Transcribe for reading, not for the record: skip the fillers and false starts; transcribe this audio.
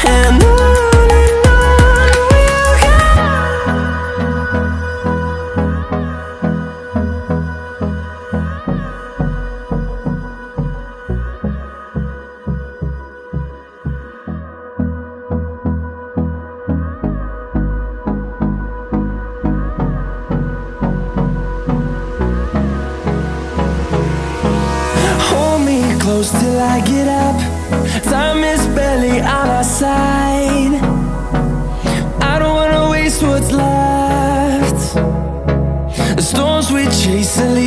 and on we'll go. Hold me close till I get up. Time is barely on our side. I don't wanna waste what's left. The storms we chase are